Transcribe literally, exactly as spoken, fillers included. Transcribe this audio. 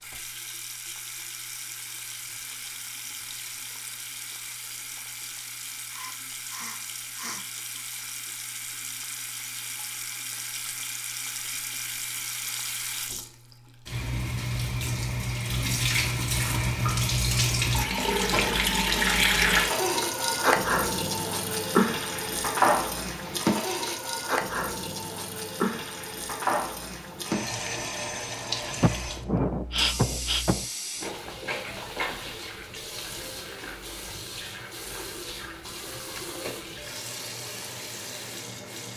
(no speech)